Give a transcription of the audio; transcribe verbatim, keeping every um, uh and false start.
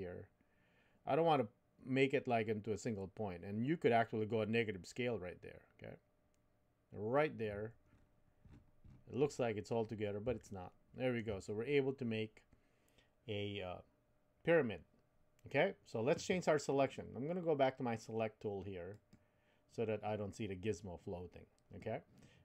here. I don't want to make it like into a single point, and you could actually go a negative scale right there. Okay, right there. It looks like it's all together, but it's not. There we go. So we're able to make a uh, pyramid. Okay, so let's change our selection. I'm going to go back to my select tool here so that I don't see the gizmo floating. Okay,